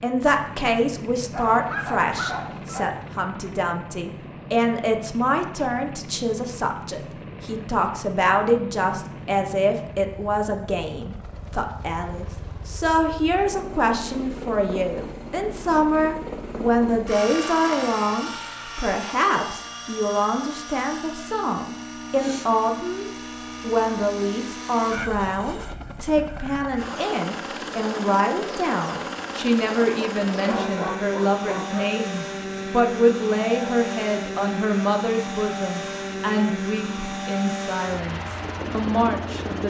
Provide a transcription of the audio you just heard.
"In that case we start fresh," said Humpty Dumpty, "and it's my turn to choose a subject." "He talks about it just as if it was a game," thought Alice. "So here's a question for you. In summer, when the days are long, perhaps you'll understand the song. In autumn, when the leaves are brown, take pen and ink and write it down." She never even mentioned her lover's name, but would lay her head on her mother's bosom and weep in silence. A march of the